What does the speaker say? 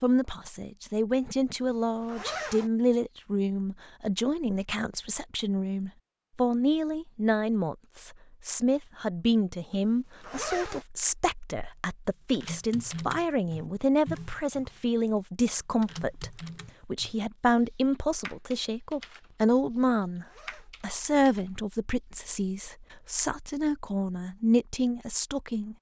From the passage they went into a large, dimly lit room adjoining the Count's reception room. For nearly 9 months Smith had been to him a sort of spectre at the feast, inspiring him with an ever-present feeling of discomfort, which he had found impossible to shake off. An old man, a servant of the princess's, sat in a corner knitting a stocking.